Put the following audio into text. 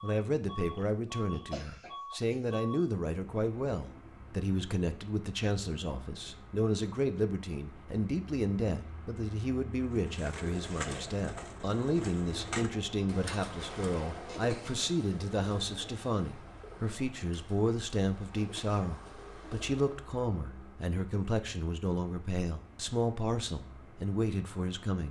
When I have read the paper, I return it to her, saying that I knew the writer quite well, that he was connected with the Chancellor's office, known as a great libertine, and deeply in debt, but that he would be rich after his mother's death. On leaving this interesting but hapless girl, I proceeded to the house of Stefani. Her features bore the stamp of deep sorrow, but she looked calmer, and her complexion was no longer pale. A small parcel, and waited for his coming.